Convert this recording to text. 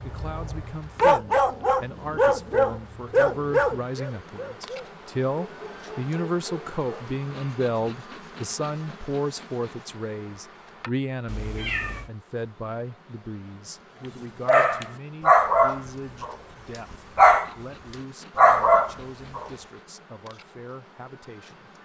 the clouds become thin, and arc is formed forever rising upwards, till, the universal cope being unveiled, the sun pours forth its rays, reanimated and fed by the breeze. With regard to many-visaged death, let loose on the chosen districts of our fair habitation,